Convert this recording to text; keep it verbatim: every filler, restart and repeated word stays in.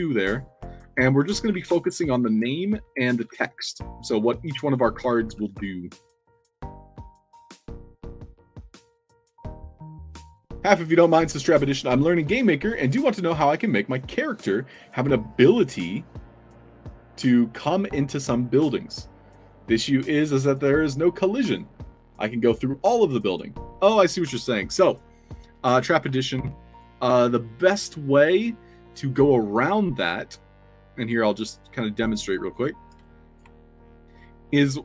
two there. And we're just going to be focusing on the name and the text. So what each one of our cards will do. Half, if you don't mind, says Trap Edition, I'm learning Game Maker and do want to know how I can make my character have an ability to come into some buildings. The issue is, is that there is no collision. I can go through all of the building. Oh, I see what you're saying. So, uh, Trap Edition, uh, the best way to go around that, and here I'll just kind of demonstrate real quick, is